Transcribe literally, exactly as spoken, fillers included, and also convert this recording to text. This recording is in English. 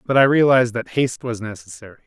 but I realized that haste was necessary.